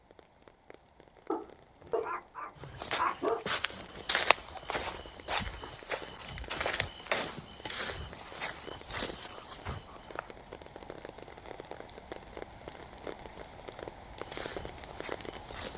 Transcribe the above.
(no speech)